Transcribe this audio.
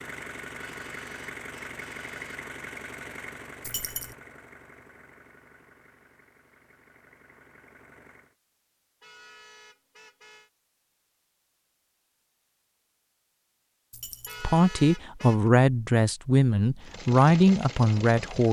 Party of red-dressed women riding upon red horses.